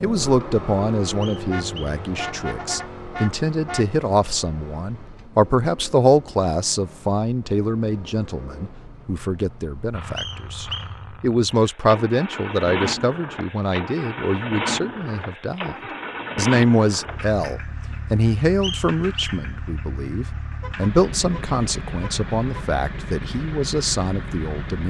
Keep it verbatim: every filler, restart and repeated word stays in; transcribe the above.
It was looked upon as one of his waggish tricks, intended to hit off someone, or perhaps the whole class of fine tailor-made gentlemen who forget their benefactors. It was most providential that I discovered you when I did, or you would certainly have died. His name was L, and he hailed from Richmond, we believe, and built some consequence upon the fact that he was a son of the Old Dominion.